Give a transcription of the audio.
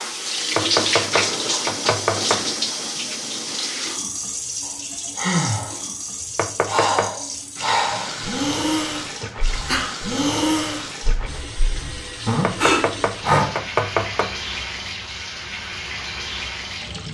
(no speech)